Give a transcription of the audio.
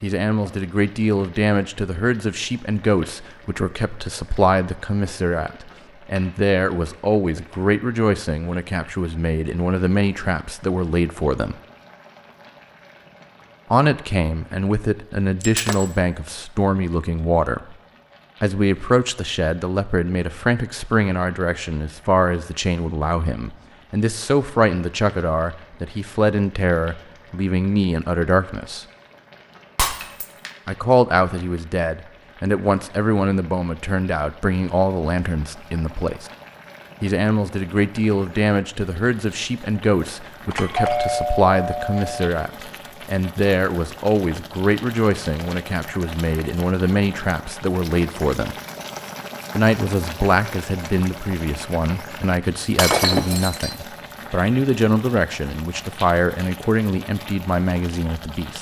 These animals did a great deal of damage to the herds of sheep and goats, which were kept to supply the commissariat, and there was always great rejoicing when a capture was made in one of the many traps that were laid for them. On it came, and with it an additional bank of stormy-looking water. As we approached the shed, the leopard made a frantic spring in our direction as far as the chain would allow him, and this so frightened the chukadar that he fled in terror, leaving me in utter darkness. I called out that he was dead, and at once everyone in the boma turned out, bringing all the lanterns in the place. These animals did a great deal of damage to the herds of sheep and goats, which were kept to supply the commissariat, and there was always great rejoicing when a capture was made in one of the many traps that were laid for them. The night was as black as had been the previous one, and I could see absolutely nothing, but I knew the general direction in which to fire and accordingly emptied my magazine at the beast.